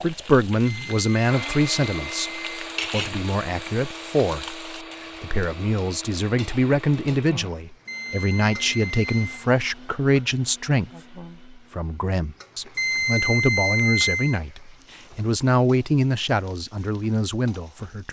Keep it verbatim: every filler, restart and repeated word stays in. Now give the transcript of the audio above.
Fritz Bergmann was a man of three sentiments, or to be more accurate, four. The pair of mules deserving to be reckoned individually. Every night she had taken fresh courage and strength from Grimm's, went home to Ballinger's every night, and was now waiting in the shadows under Lena's window for her to